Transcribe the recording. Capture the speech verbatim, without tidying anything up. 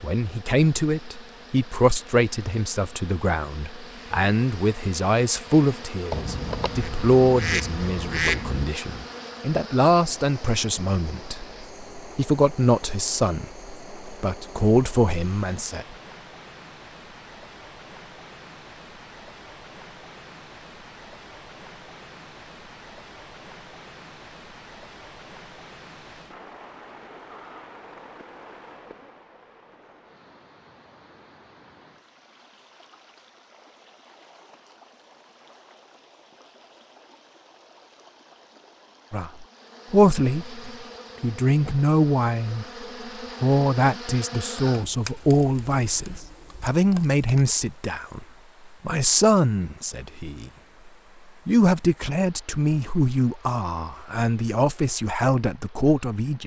When he came to it, he prostrated himself to the ground, and, with his eyes full of tears, deplored his miserable condition. In that last and precious moment, he forgot not his son, but called for him and said, "Fourthly, to drink no wine, for that is the source of all vices." Having made him sit down, "My son," said he, "you have declared to me who you are, and the office you held at the court of Egypt.